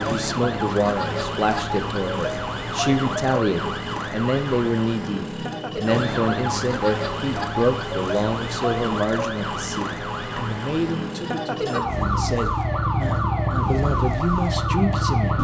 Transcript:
He smoked the water and splashed it toward her. She retaliated, and then they were knee-deep. And then for an instant their feet broke the long silver margin of the sea. And the maiden took it to Pentland and said, "My beloved, you must drink to me."